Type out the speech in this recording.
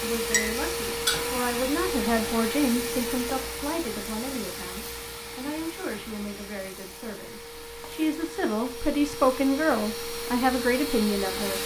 You were very lucky, for I would not have had poor Jane think himself slighted upon any account, and I am sure she will make a very good servant. She is a civil, pretty-spoken girl. I have a great opinion of her.